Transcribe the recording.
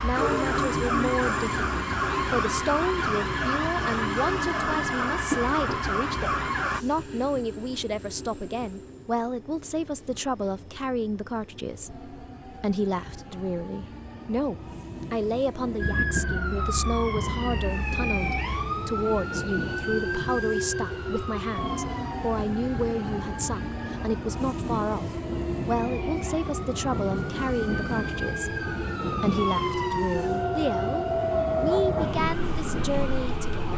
Now matters were more difficult, for the stones were fewer and once or twice we must slide to reach them, not knowing if we should ever stop again. "Well, it will save us the trouble of carrying the cartridges." And he laughed drearily. No, I lay upon the yak skin where the snow was harder and tunneled towards you through the powdery stuff with my hands, for I knew where you had sunk, and it was not far off. "Well, it will save us the trouble of carrying the cartridges." And he laughed drearily. "Leo, we began this journey together.